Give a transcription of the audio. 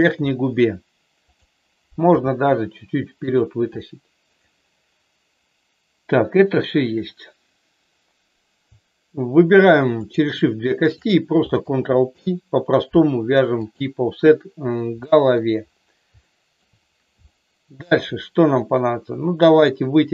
верхней губе. Можно даже чуть-чуть вперед вытащить. Так, это все есть. Выбираем через Shift 2 кости и просто Ctrl-P по-простому вяжем Keep Offset голове. Дальше что нам понадобится? Ну давайте вытянем.